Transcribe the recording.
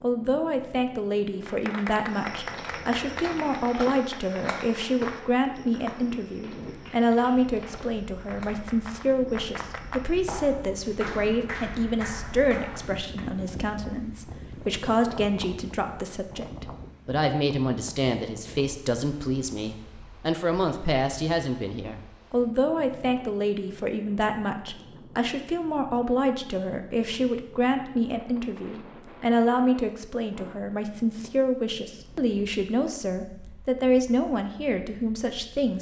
Although I thank the lady for even that much, I should feel more obliged to her if she would grant me an interview, and allow me to explain to her my sincere wishes." The priest said this with a grave and even a stern expression on his countenance, which caused Genji to drop the subject. "But I've made him understand that his face doesn't please me, and for a month past he hasn't been here." Although I thank the lady for even that much, I should feel more obliged to her if she would grant me an interview, and allow me to explain to her my sincere wishes. "Surely you should know, sir, that there is no one here to whom such things